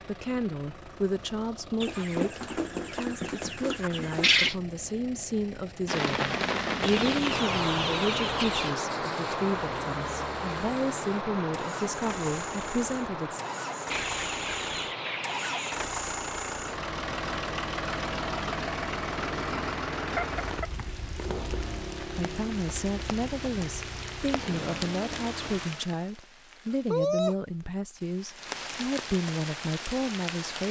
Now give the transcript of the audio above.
The candle, with a charred smoking wick, cast its flickering light upon the same scene of disorder, revealing to view the rigid features of the three victims. A very simple mode of discovery had presented itself. I found myself nevertheless thinking of an odd outspoken child, living at the mill in past years, who had been one of my poor mother's